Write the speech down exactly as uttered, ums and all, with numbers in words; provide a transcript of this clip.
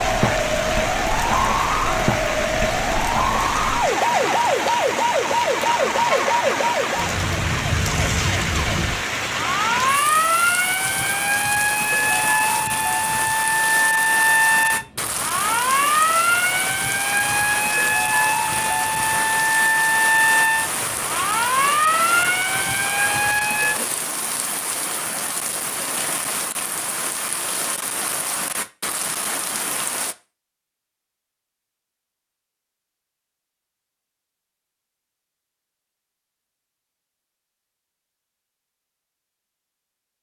(no speech)